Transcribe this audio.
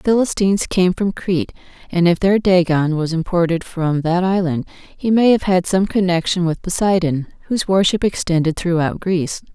Philistines came from Crete, and if their Dagon was imported from that island, he may have had some connection with Poseidon, whose worship extended throughout Greece.